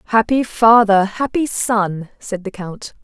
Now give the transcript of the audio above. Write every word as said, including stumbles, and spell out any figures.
"Happy father, happy son," said the Count.